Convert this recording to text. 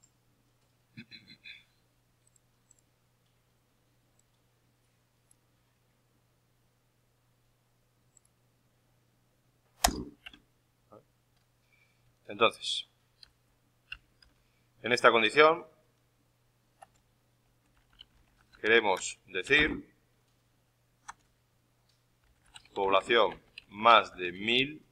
Entonces, en esta condición queremos decir población más de 1000